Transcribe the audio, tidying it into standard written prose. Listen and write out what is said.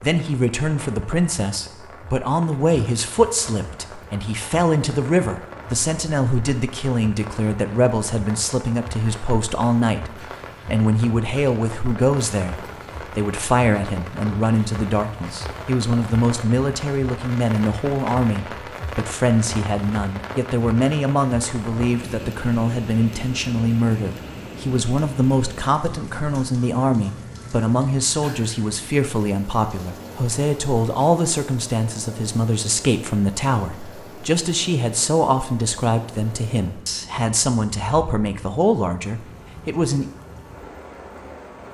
Then he returned for the princess, but on the way his foot slipped, and he fell into the river. The sentinel who did the killing declared that rebels had been slipping up to his post all night, and when he would hail with "Who goes there?" they would fire at him and run into the darkness. He was one of the most military-looking men in the whole army, but friends he had none. Yet there were many among us who believed that the colonel had been intentionally murdered. He was one of the most competent colonels in the army, but among his soldiers he was fearfully unpopular. Hosea told all the circumstances of his mother's escape from the tower, just as she had so often described them to him. Had someone to help her make the hole larger, it was an